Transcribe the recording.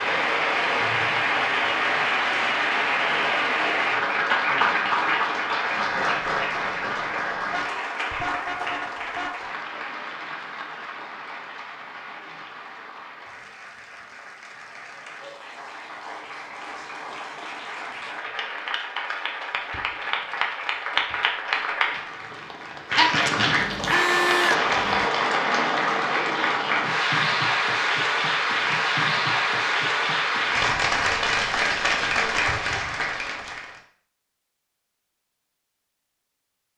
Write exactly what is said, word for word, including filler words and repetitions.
(no speech)